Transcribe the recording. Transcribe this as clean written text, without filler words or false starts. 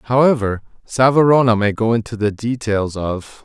However, Savoronha may go into the details of